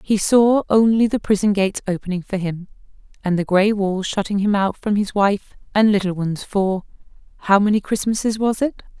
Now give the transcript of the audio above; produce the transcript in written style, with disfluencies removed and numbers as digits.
He saw only the prison gates opening for him, and the grey walls shutting him out from his wife and little ones for, how many Christmases was it?